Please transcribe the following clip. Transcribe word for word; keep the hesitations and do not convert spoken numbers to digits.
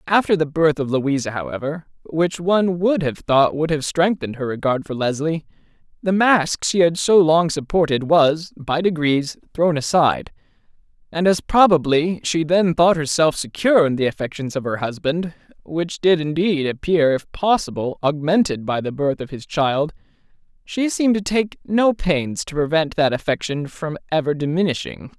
After the birth of Louisa, however, which one would have thought would have strengthened her regard for Leslie, the mask she had so long supported was, by degrees, thrown aside, and as probably she then thought herself secure in the affections of her husband, which did indeed appear, if possible, augmented by the birth of his child, she seemed to take no pains to prevent that affection from ever diminishing.